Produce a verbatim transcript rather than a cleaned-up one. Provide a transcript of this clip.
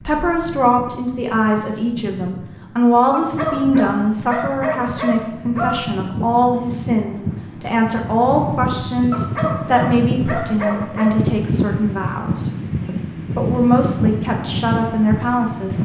Pepper is dropped into the eyes of each of them, and while this is being done, the sufferer has to make a confession of all his sins, to answer all questions that may be put to him, and to take certain vows. But were mostly kept shut up in their palaces.